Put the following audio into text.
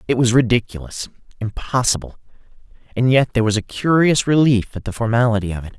It was ridiculous, impossible, and yet there was a curious relief at the formality of it.